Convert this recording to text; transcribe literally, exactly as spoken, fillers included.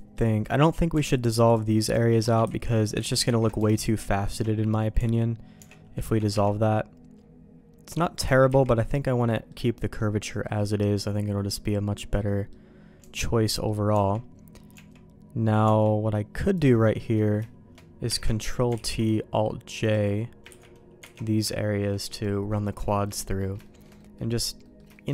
think. I don't think we should dissolve these areas out because it's just going to look way too faceted in my opinion if we dissolve that. It's not terrible, but I think I want to keep the curvature as it is. I think it'll just be a much better choice overall. Now, what I could do right here is Control T, Alt J these areas to run the quads through and just